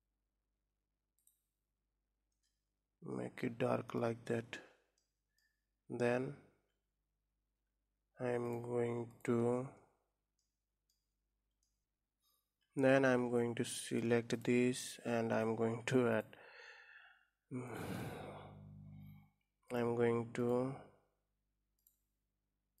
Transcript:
Make it dark like that. Then I'm going to select this, and I'm going to add